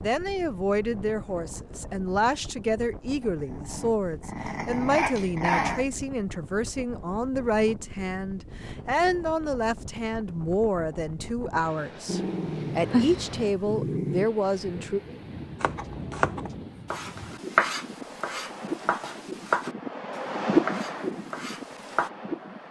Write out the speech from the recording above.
Then they avoided their horses, and lashed together eagerly with swords, and mightily now tracing and traversing on the right hand, and on the left hand more than 2 hours. At each table there was in truth